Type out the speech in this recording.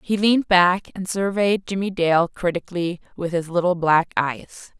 He leaned back and surveyed Jimmie Dale critically with his little black eyes.